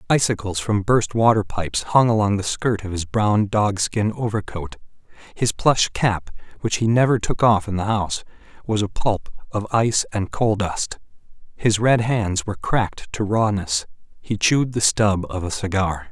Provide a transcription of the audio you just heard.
Icicles from burst water pipes hung along the skirt of his brown dogskin overcoat. His plush cap, which he never took off in the house, was a pulp of ice and coal dust. His red hands were cracked to rawness. He chewed the stub of a cigar.